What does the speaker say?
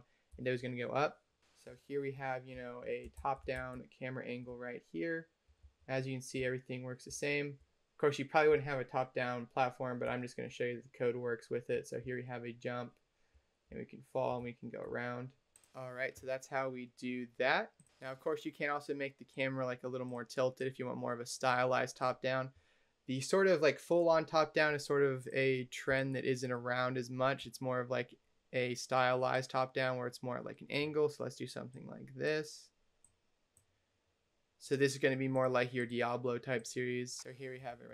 and it was going to go up. So here we have, you know, a top-down camera angle right here. As you can see, everything works the same. Of course, you probably wouldn't have a top-down platform, but I'm just going to show you that the code works with it. So here we have a jump, and we can fall, and we can go around. All right, so that's how we do that. Now, of course, you can also make the camera like a little more tilted if you want more of a stylized top-down. The sort of like full-on top-down is sort of a trend that isn't around as much. It's more of like a stylized top-down where it's more like an angle. So let's do something like this. So this is going to be more like your Diablo type series. So here we have it right